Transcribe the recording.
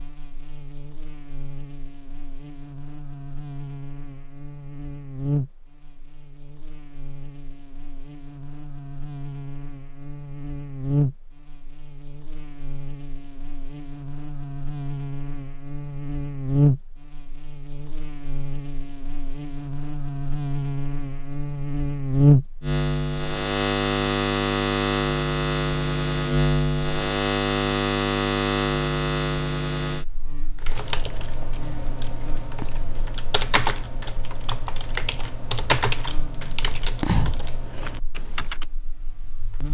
(no speech)